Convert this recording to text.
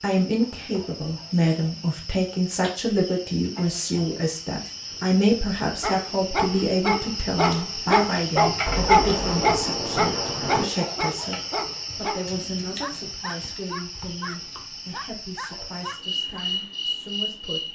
I am incapable, madam, of taking such a liberty with you as that. I may perhaps have hoped to be able to tell you, by writing, of a different deception, versetzte sie. But there was another surprise waiting for me, a happy surprise this time. The question was put.